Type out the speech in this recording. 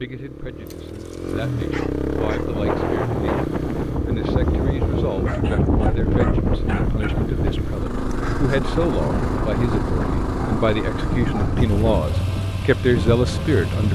bigoted prejudices that nation drive the likes of your belief, and the sectaries resolved to gratify their vengeance in the punishment of this prelate, who had so long, by his authority, and by the execution of penal laws, kept their zealous spirit under